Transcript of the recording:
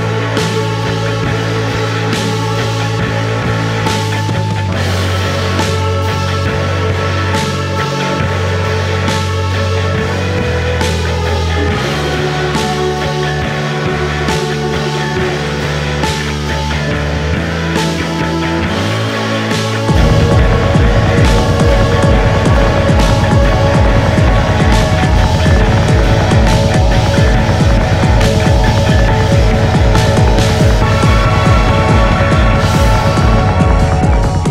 (no speech)